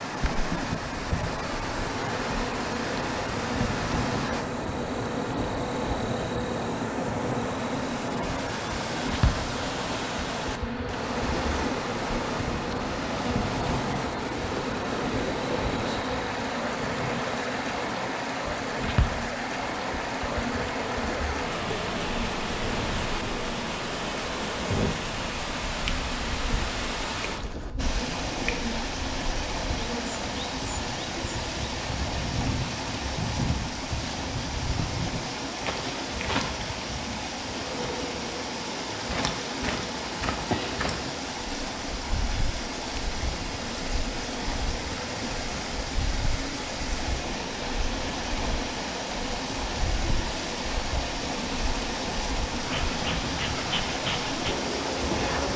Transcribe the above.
(no speech)